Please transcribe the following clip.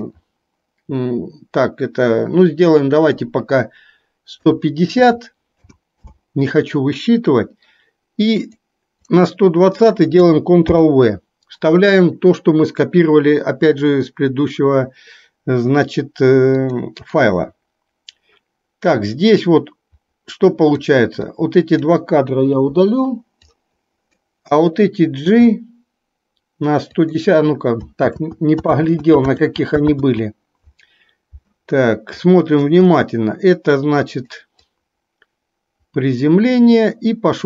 Так, это, ну, сделаем, давайте пока 150. Не хочу высчитывать. И на 120 делаем Ctrl-V. Вставляем то, что мы скопировали, опять же, с предыдущего, значит, файла. Так, здесь вот что получается. Вот эти два кадра я удалю. А вот эти G на 110, ну-ка, так, не поглядел, на каких они были. Так, смотрим внимательно. Это значит приземление и пошел.